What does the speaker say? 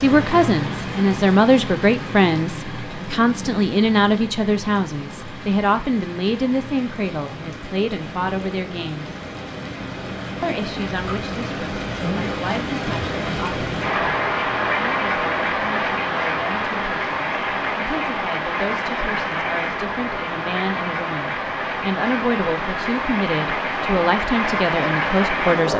They were cousins, and as their mothers were great friends, constantly in and out of each other's houses, they had often been laid in the same cradle and had played and fought over their game. Other issues on which this road, like lively passion, was often intensified that those two persons are as different as a man and a woman, and unavoidable for two committed to a lifetime together in the close quarters